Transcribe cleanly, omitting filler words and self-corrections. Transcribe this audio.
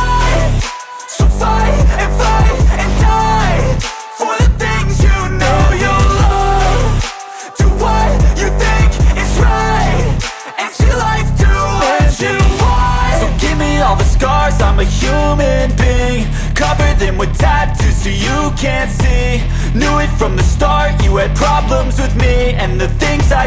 So fight and die for the things you know you love. Do what you think is right and see life do what you want. So give me all the scars, I'm a human being. Cover them with tattoos so you can't see. Knew it from the start, you had problems with me and the things I